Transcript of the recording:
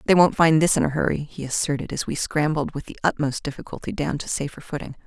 They won't find this in a hurry, he asserted as we scrambled with the utmost difficulty down to safer footing.